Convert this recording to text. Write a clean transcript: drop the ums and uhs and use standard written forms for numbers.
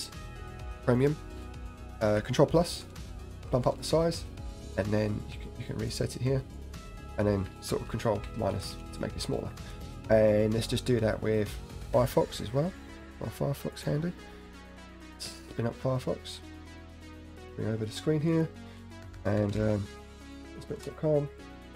Premium. Control Plus, bump up the size, and then you can reset it here, and then sort of Control Minus to make it smaller. And let's just do that with Firefox as well. Our Firefox handy. Spin up Firefox. Bring over the screen here, and Inspect.com.